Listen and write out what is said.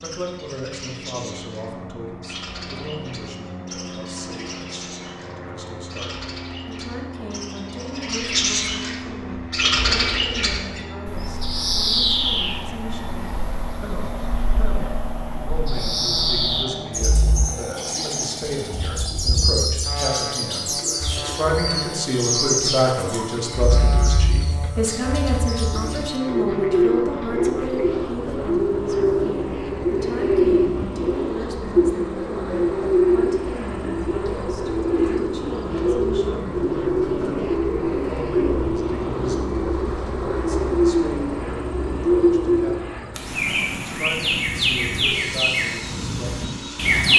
The clinical direction of Father so often told us the real condition of Satan's Christmas start. The time came when David used striving to conceal the quid of tobacco he had just thrust into his cheek. His coming at such an opportune moment filled the hearts of the heathen enemies with fear. The time came when David learned was the fly, went to the head of the host, and achieved his mission. Striving to conceal the quid of tobacco he had just thrust into his cheek.